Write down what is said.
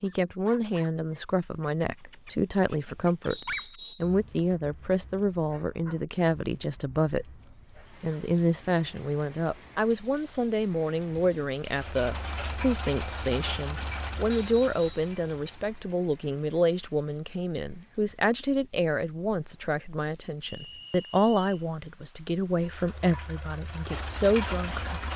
He kept one hand on the scruff of my neck, too tightly for comfort, and with the other pressed the revolver into the cavity just above it. And in this fashion we went up. I was one Sunday morning loitering at the precinct station when the door opened and a respectable-looking middle-aged woman came in, whose agitated air at once attracted my attention. That all I wanted was to get away from everybody and get so drunk